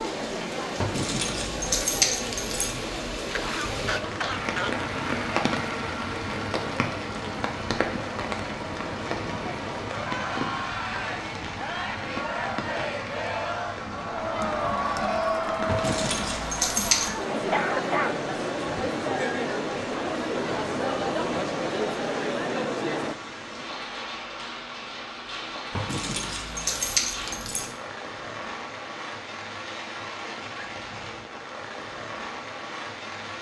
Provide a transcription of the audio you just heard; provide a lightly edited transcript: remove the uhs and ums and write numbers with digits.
(no speech)